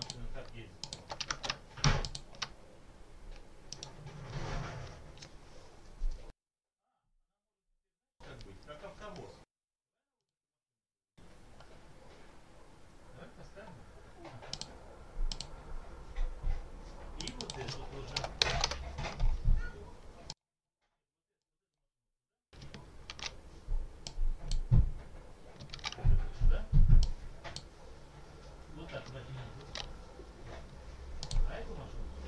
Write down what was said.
(no speech)